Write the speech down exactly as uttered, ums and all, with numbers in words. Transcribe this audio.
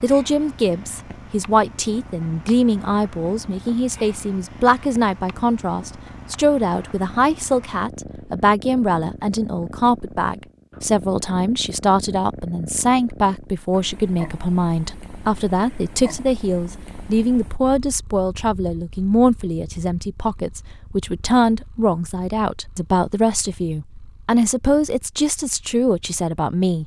Little Jim Gibbs, his white teeth and gleaming eyeballs making his face seem as black as night by contrast, strode out with a high silk hat, a baggy umbrella, and an old carpet bag. Several times she started up and then sank back before she could make up her mind. After that, they took to their heels, leaving the poor despoiled traveller looking mournfully at his empty pockets, which were turned wrong side out. It's about the rest of you. And I suppose it's just as true what she said about me.